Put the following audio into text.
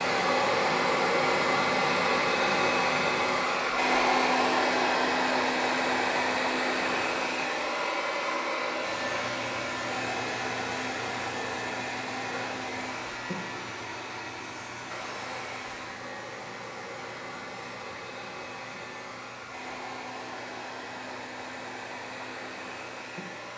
(no speech)